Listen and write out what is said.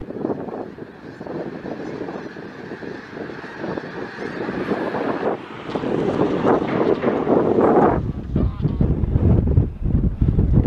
(no speech)